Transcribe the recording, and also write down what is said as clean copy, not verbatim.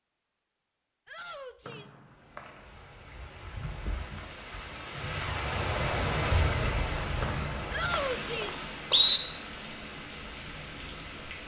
Oh, jeez! Oh, jeez!